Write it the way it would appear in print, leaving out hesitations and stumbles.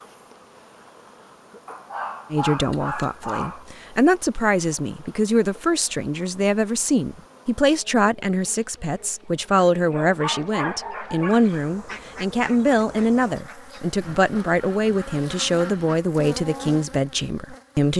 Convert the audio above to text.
Major Donwall thoughtfully. And that surprises me, because you are the first strangers they have ever seen. He placed Trot and her 6 pets, which followed her wherever she went, in one room, and Cap'n Bill in another, and took Button-Bright away with him to show the boy the way to the king's bedchamber.